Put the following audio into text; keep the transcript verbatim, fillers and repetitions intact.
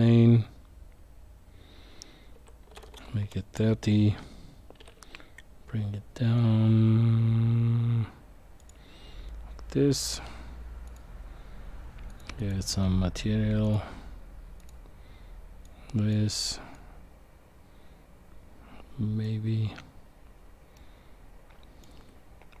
Make it thirty. Bring it down like this. Get some material. This maybe